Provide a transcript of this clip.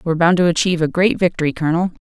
We're bound to achieve a great victory, Colonel.